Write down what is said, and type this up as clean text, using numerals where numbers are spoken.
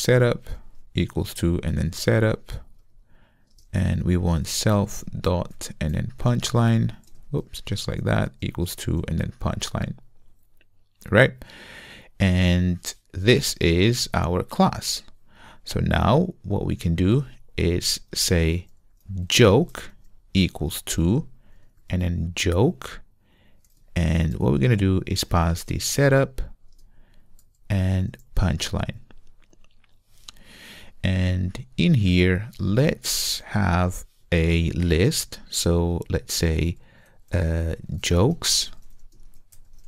setup equals to, and then setup, and we want self dot and then punchline, oops, just like that, equals to, and then punchline, right? And this is our class. So now what we can do is say joke equals to, and then joke, and what we're going to do is pass the setup and punchline. And in here, let's have a list. So let's say jokes